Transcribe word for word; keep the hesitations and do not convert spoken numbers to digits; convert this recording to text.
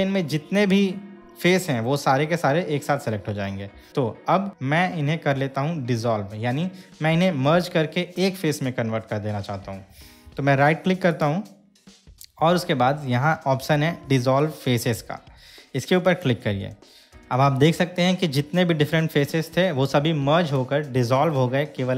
इनमें जितने भी फेस हैं वो सारे के सारे एक साथ सेलेक्ट हो जाएंगे। तो अब मैं इन्हें कर लेता हूँ डिज़ोल्व, यानी मैं इन्हें मर्ज करके एक फेस में कन्वर्ट कर देना चाहता हूँ। तो मैं राइट क्लिक करता हूँ और उसके बाद यहाँ ऑप्शन है डिज़ोल्व फेसेस का, इसके ऊपर क्लिक करिए। अब आप देख सकते हैं कि जितने भी डिफरेंट फेसेस थे वो सभी मर्ज होकर डिज़ोल्व हो गए केवल